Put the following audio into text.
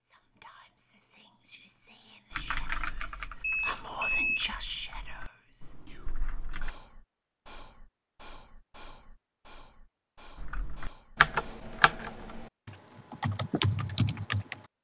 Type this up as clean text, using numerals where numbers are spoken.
Sometimes the things you see in the shadows are more than just shadows.